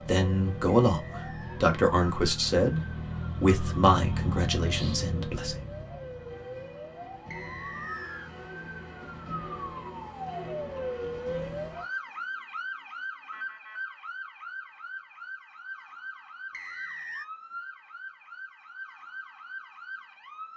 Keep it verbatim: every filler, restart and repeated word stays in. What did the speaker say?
"Then go along," Doctor Arnquist said, "with my congratulations and blessing."